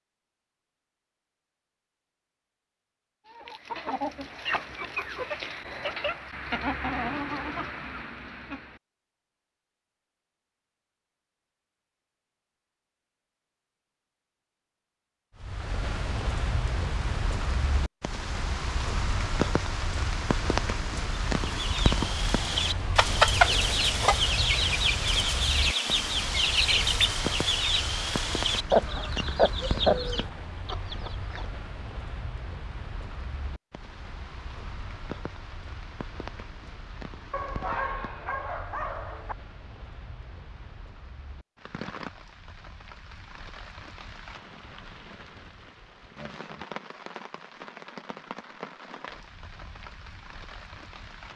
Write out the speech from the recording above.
(no speech)